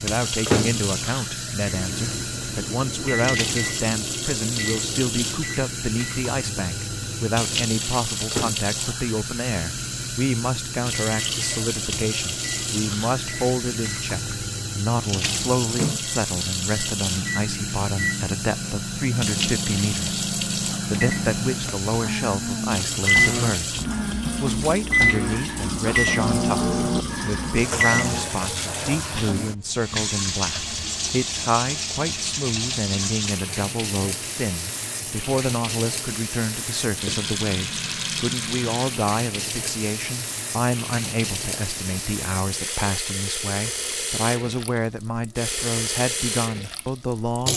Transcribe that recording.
without taking into account, Ned answered, that once we're out of this damned prison, we'll still be cooped up beneath the ice bank, without any possible contact with the open air. We must counteract the solidification. We must hold it in check. Nautilus slowly settled and rested on the icy bottom at a depth of 350 meters. The depth at which the lower shelf of ice lay submerged was white underneath and reddish on top, with big round spots of deep blue encircled in black, its hide quite smooth and ending in a double-lobed fin. Before the Nautilus could return to the surface of the waves, couldn't we all die of asphyxiation? I'm unable to estimate the hours that passed in this way, but I was aware that my death throes had begun. The long